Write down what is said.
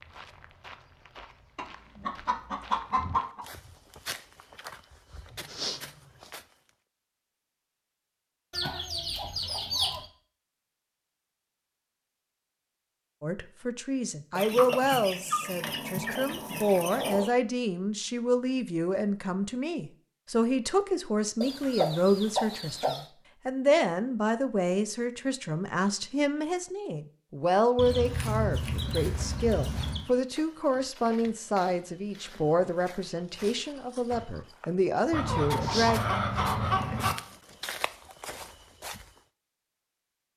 For treason. I will well, said Tristram, for, as I deem, she will leave you and come to me. So he took his horse meekly and rode with Sir Tristram. And then, by the way, Sir Tristram asked him his name. Well were they carved with great skill, for the two corresponding sides of each bore the representation of a leopard, and the other two a dragon.